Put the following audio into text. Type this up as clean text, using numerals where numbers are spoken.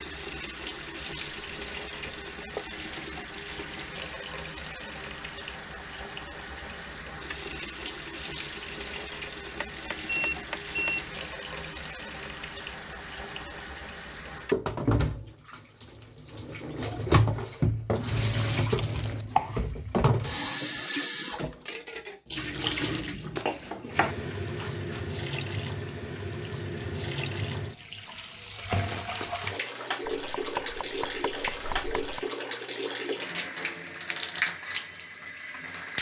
(no speech)